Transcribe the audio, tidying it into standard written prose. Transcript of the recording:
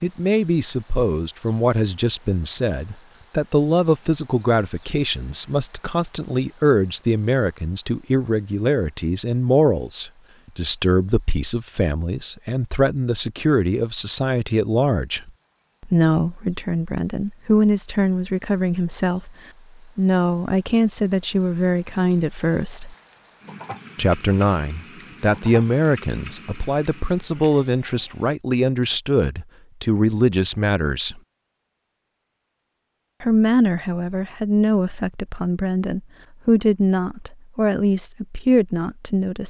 It may be supposed from what has just been said that the love of physical gratifications must constantly urge the Americans to irregularities in morals, disturb the peace of families, and threaten the security of society at large. No, returned Brandon, who in his turn was recovering himself. No, I can't say that you were very kind at first. Chapter 9. That the Americans apply the principle of interest rightly understood to religious matters. Her manner, however, had no effect upon Brandon, who did not, or at least appeared not to notice